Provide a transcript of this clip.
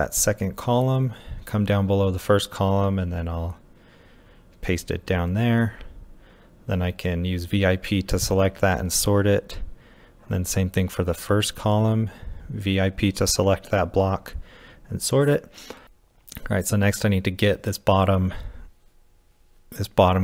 that second column, come down below the first column, and then I'll paste it down there. Then I can use VIP to select that and sort it. And then same thing for the first column, VIP to select that block and sort it. All right, so next I need to get this bottom